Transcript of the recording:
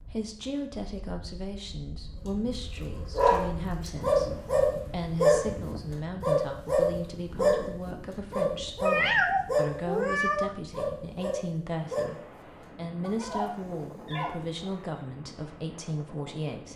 His geodetic observations were mysteries to the inhabitants, and his signals on the mountaintop were believed to be part of the work of a French spy. Arago was a deputy in 1830 and Minister of War in the Provisional Government of 1848.